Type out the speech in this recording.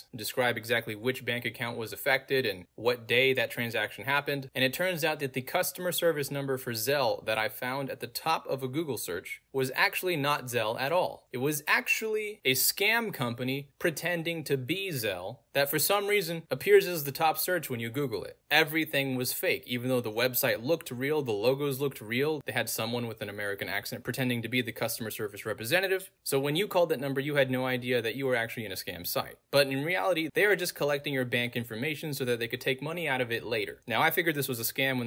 describe exactly which bank account was affected and what day that transaction happened. And it turns out that the customer service number for Zelle that I found at the top of a Google search was actually not Zelle at all. It was actually a scam company pretending to be Zelle that for some reason appears as the top search when you Google it. Everything was fake. Even though the website looked real, the logos looked real, they had someone with an American accent pretending to be the customer service representative. So when you called that number, you had no idea that you were actually in a scam site. But in reality, they are just collecting your bank information so that they could take money out of it later. Now, I figured this was a scam when